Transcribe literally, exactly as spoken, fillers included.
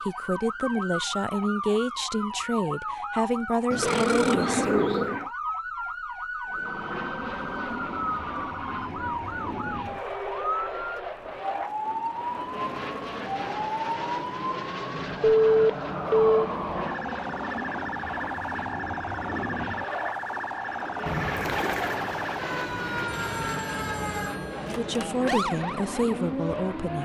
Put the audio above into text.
He quitted the militia and engaged in trade, having brothers Callidius, which afforded him a favorable opening.